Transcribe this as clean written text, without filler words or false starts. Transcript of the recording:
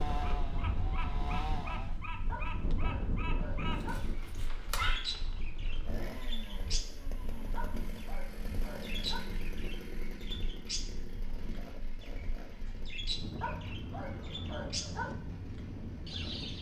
(no speech)